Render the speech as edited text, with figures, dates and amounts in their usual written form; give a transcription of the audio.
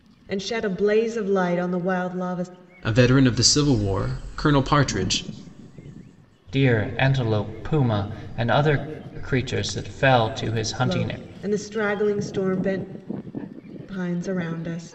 and shed a blaze of light on the wild lava. A veteran of the Civil War, Colonel Partridge. Deer, antelope, puma, and other creatures that fell to his hunting. And the straggling storm-bent pines around us.